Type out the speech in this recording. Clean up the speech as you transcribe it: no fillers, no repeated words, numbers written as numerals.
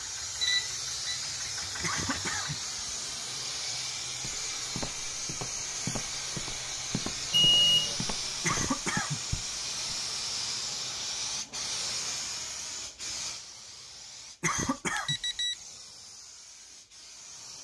(no speech)